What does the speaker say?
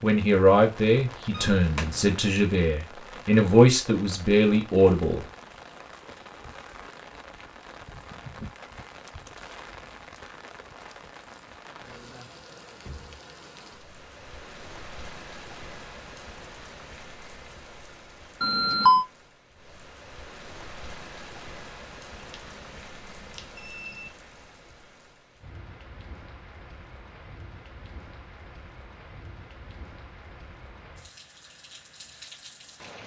When he arrived there, he turned and said to Javert, in a voice that was barely audible,